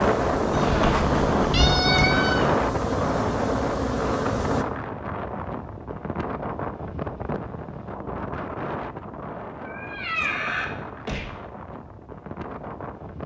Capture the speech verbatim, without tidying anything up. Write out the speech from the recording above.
(no speech)